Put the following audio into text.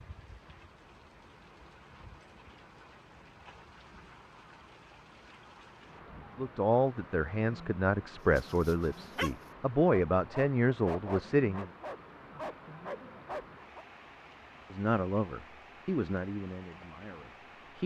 Looked all that their hands could not express or their lips speak. A boy about 10 years old was sitting and was not a lover. He was not even an admirer.